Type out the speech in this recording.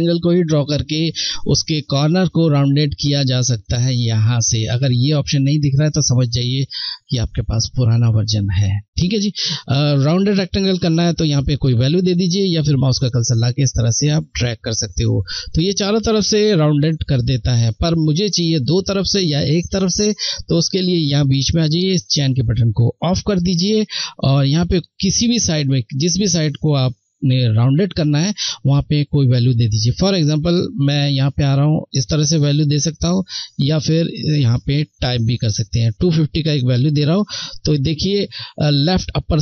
Angle को ही draw करके उसके कॉर्नर को राउंडेड किया जा सकता है यहाँ से। अगर ये ऑप्शन नहीं दिख रहा है तो समझ जाइए कि आपके पास पुराना वर्जन है। ठीक है जी। राउंडेड रेक्टेंगल करना है तो यहाँ पे कोई वैल्यू दे दीजिए या फिर माउस का कर्सर लाके इस तरह से आप ड्रैग कर सकते हो। तो ये चारों तरफ से राउंडेड कर देता है, पर मुझे चाहिए दो तरफ से या एक तरफ से, तो उसके लिए यहाँ बीच में आ जाइए, इस चैन के बटन को ऑफ कर दीजिए और यहाँ पे किसी भी साइड में, जिस भी साइड को आप राउंडेड करना है वहां पे कोई वैल्यू दे दीजिए। फॉर एग्जांपल मैं यहाँ पे आ रहा हूँ, इस तरह से वैल्यू दे सकता हूँ या फिर यहाँ पे टाइप भी कर सकते हैं। 250 का एक वैल्यू दे रहा हूँ। तो देखिए लेफ्ट अपर